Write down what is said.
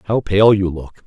How pale you look.